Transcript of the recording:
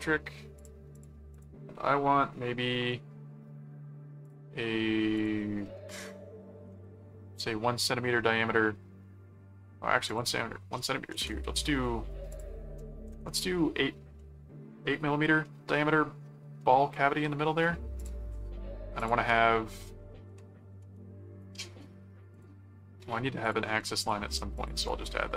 electric. I want maybe a, say, 1 centimeter diameter. Oh, actually, 1 centimeter is huge. Let's do 8 millimeter diameter ball cavity in the middle there. And I want to have, well, I need to have an access line at some point, so I'll just add that.